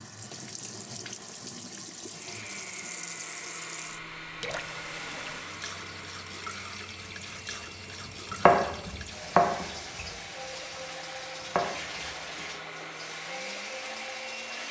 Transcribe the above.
(no speech)